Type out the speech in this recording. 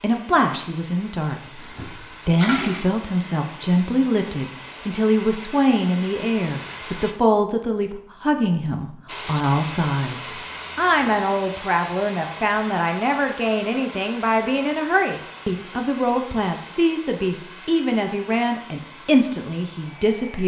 In a flash, he was in the dark. Then he felt himself gently lifted until he was swaying in the air with the folds of the leaf hugging him on all sides. I'm an old traveler and have found that I never gain anything by being in a hurry. The of the row of plants seized the beast even as he ran, and instantly he disappeared.